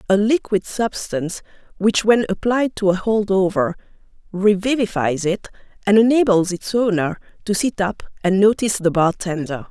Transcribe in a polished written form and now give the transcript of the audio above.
a liquid substance which, when applied to a holdover, revivifies it and enables its owner to sit up and notice the bartender.